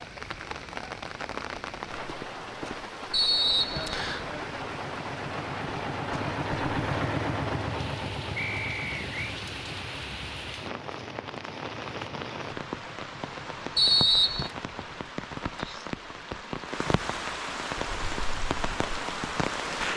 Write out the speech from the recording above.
(no speech)